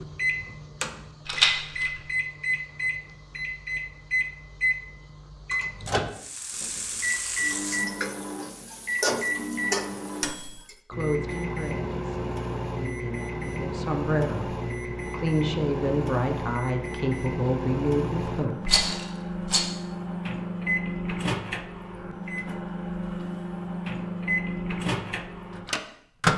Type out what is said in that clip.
Clothed in gray, sombrero, clean-shaven, bright-eyed, capable, renewed with hope.